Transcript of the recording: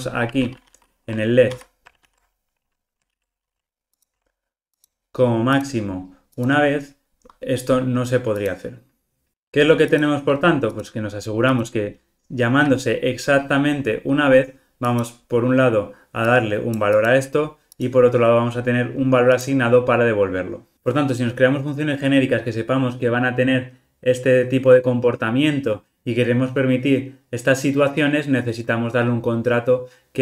aquí en el LED como máximo una vez, esto no se podría hacer. ¿Qué es lo que tenemos por tanto? Pues que nos aseguramos que llamándose exactamente una vez, vamos por un lado a darle un valor a esto y por otro lado vamos a tener un valor asignado para devolverlo. Por tanto, si nos creamos funciones genéricas que sepamos que van a tener este tipo de comportamiento y queremos permitir estas situaciones, necesitamos darle un contrato que